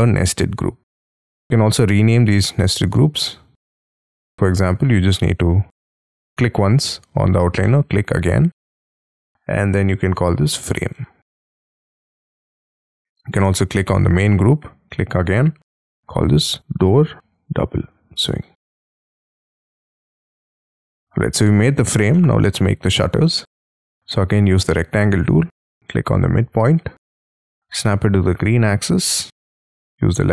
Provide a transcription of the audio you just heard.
a nested group. You can also rename these nested groups. For example, you just need to click once on the outliner, click again, and then you can call this frame. You can also click on the main group, click again, call this door double swing. Alright, so we made the frame. Now let's make the shutters. So again, use the rectangle tool, click on the midpoint, snap it to the green axis, use the